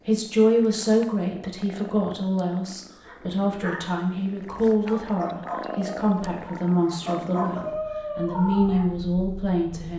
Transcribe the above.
His joy was so great that he forgot all else, but after a time he recalled with horror his compact with the Master of the Well, and the meaning was all plain to him.